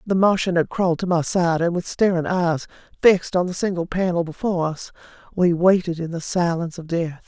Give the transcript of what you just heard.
The Martian had crawled to my side, and with staring eyes fixed on the single panel before us, we waited in the silence of death.